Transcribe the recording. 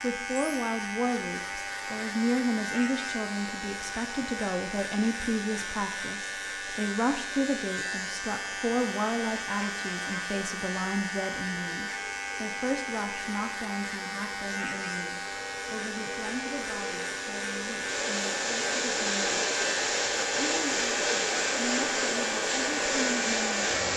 With 4 wild warwhoops, or as near him as English children could be expected to go without any previous practice, they rushed through the gate and struck 4 warlike attitudes in face of the line's red Indians. Their first rush knocked down some half-dozen Indians, over whose blanketed bodies fell in leaps in the face of the danger.